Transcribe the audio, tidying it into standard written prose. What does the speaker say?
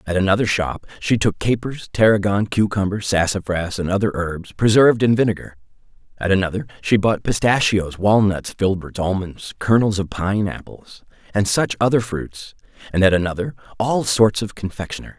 At another shop, she took capers, tarragon, cucumber, sassafras, and other herbs preserved in vinegar. At another, she bought pistachios, walnuts, filberts, almonds, kernels of pineapples, and such other fruits, and at another, all sorts of confectioner.